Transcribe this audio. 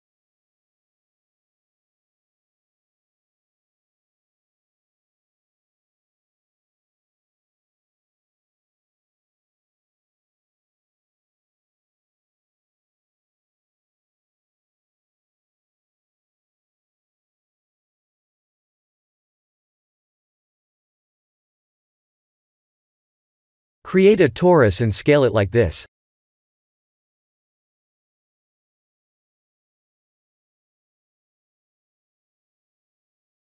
Create a torus and scale it like this.